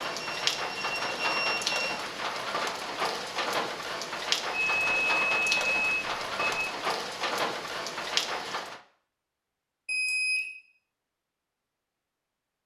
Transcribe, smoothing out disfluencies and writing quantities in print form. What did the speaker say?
(no speech)